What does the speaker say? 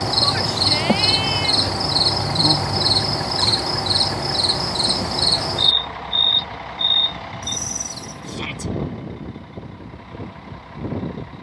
Shit.